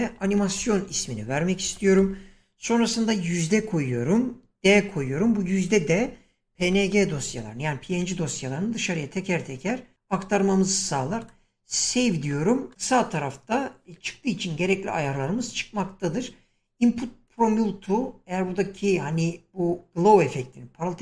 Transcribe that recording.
animasyon ismini vermek istiyorum. Sonrasında yüzde koyuyorum. D koyuyorum. Bu yüzde D PNG dosyalarını yani PNG dosyalarını dışarıya teker teker aktarmamızı sağlar. Save diyorum. Sağ tarafta çıktığı için gerekli ayarlarımız çıkmaktadır. Input from to eğer buradaki hani bu glow efektini, parıltı